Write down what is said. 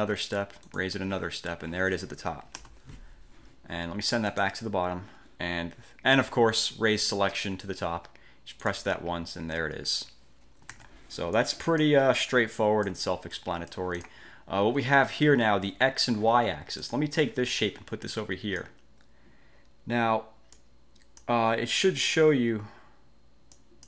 another step, raise it another step, and there it is at the top. And let me send that back to the bottom, and of course raise selection to the top. Just press that once and there it is. So that's pretty straightforward and self-explanatory. What we have here now, the X and Y axis. Let me take this shape and put this over here. Now it should show you